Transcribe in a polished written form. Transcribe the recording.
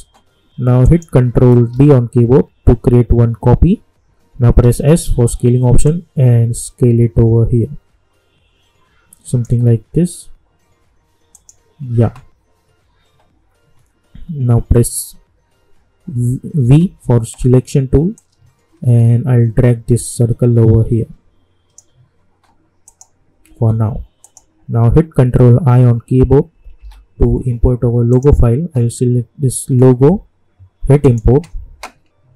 Now hit Ctrl D on keyboard to create one copy. Now press S for scaling option and scale it over here. Something like this. Yeah. Now press V for selection tool and I'll drag this circle over here for now. Now hit Ctrl I on keyboard to import our logo file. I'll select this logo, hit import.